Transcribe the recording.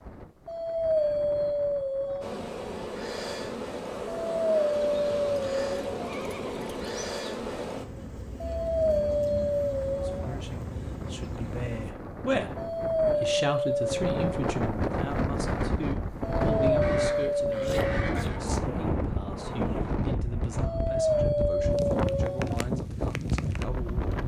Should be there. Where? He shouted to 3 infantrymen without muscle 2, holding up the skirts of the vehicle, slipping past him into the bizarre passenger. Devotion for the general lines of the companies of the government.